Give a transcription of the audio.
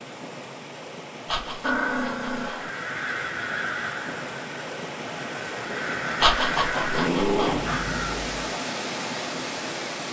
(no speech)